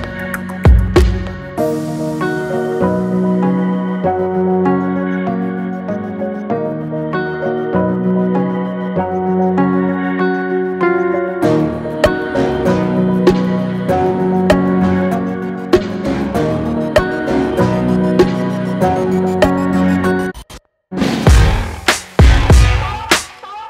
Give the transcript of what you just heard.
(no speech)